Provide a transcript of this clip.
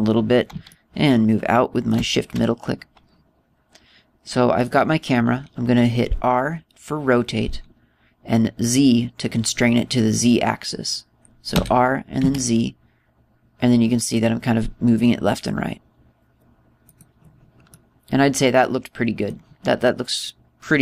a little bit and move out with my shift middle click. So I've got my camera. I'm going to hit R for rotate and Z to constrain it to the Z axis. So R and then Z, and then you can see that I'm kind of moving it left and right. And I'd say that looked pretty good. That looks